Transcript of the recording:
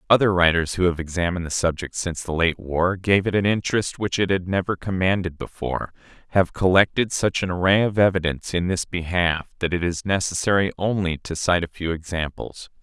Other writers who have examined the subject since the late war gave it an interest which it had never commanded before, have collected such an array of evidence in this behalf that it is necessary only to cite a few examples.